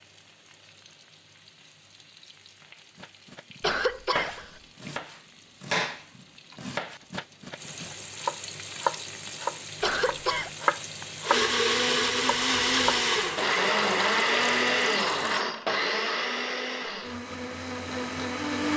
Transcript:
(no speech)